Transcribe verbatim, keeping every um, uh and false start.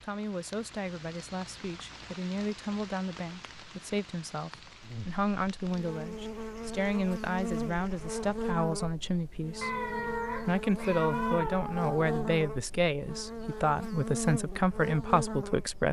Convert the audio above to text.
Tommy was so staggered by this last speech that he nearly tumbled down the bank, but saved himself, and hung onto the window ledge, staring in with eyes as round as the stuffed owls on the chimney-piece. I can fiddle, though I don't know where the Bay of Biscay is, he thought, with a sense of comfort impossible to express.